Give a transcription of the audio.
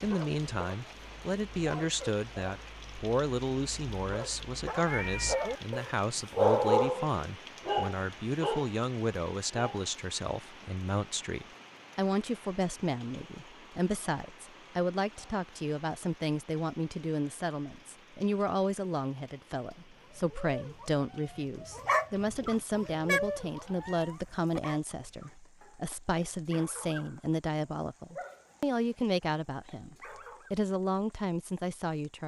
In the meantime, let it be understood that poor little Lucy Morris was a governess in the house of Old Lady Fawn when our beautiful young widow established herself in Mount Street. I want you for best man, maybe. And besides, I would like to talk to you about some things they want me to do in the settlements, and you were always a long-headed fellow. So pray, don't refuse. There must have been some damnable taint in the blood of the common ancestor, a spice of the insane and the diabolical. Tell me all you can make out about him. It is a long time since I saw you, Charlie.